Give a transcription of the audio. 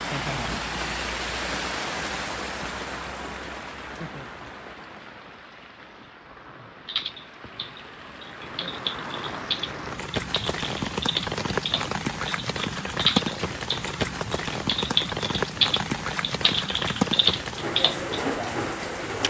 (no speech)